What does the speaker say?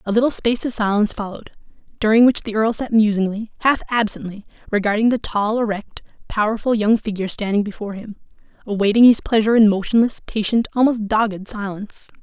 A little space of silence followed, during which the Earl sat musingly, half absently, regarding the tall, erect, powerful young figure standing before him, awaiting his pleasure in motionless, patient, almost dogged silence.